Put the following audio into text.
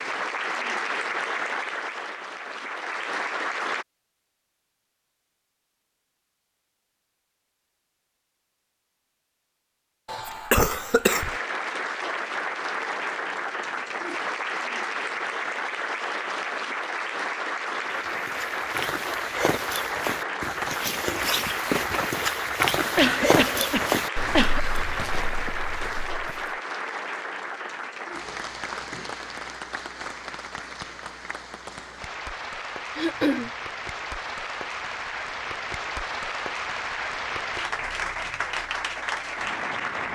(no speech)